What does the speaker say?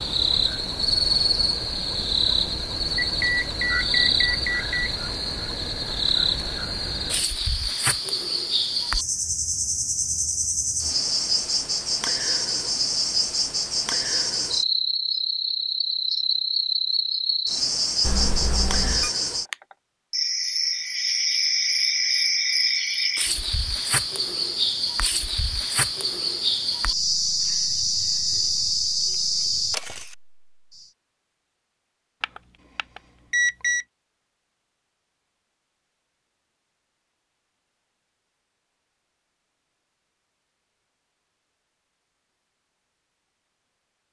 (no speech)